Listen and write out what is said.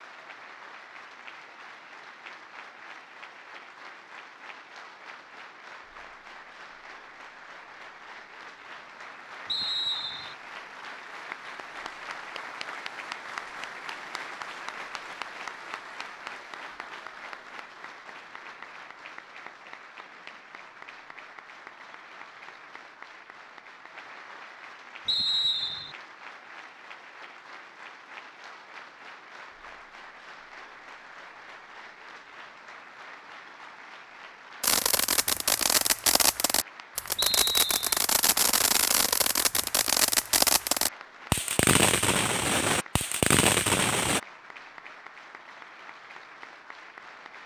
(no speech)